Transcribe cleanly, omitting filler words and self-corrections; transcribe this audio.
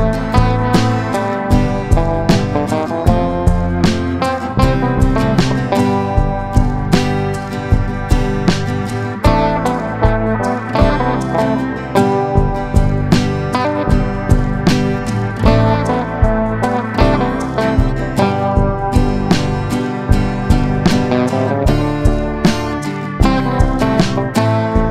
(no speech)